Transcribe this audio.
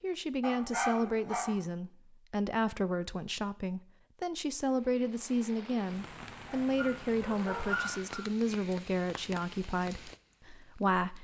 Here she began to celebrate the season, and afterwards went shopping. Then she celebrated the season again, and later carried home her purchases to the miserable garret she occupied. Why,